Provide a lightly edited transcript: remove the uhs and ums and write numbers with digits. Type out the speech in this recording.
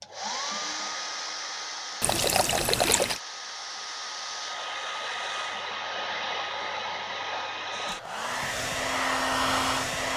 (no speech)